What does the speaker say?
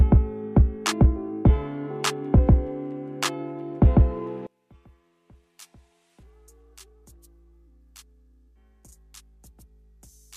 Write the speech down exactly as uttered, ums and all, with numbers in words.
(no speech)